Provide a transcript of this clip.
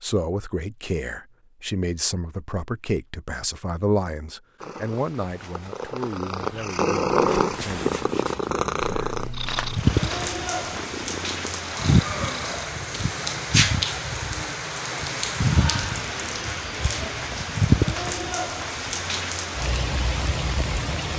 So, with great care, she made some of the proper cake to pacify the lions, and one night went up to her room very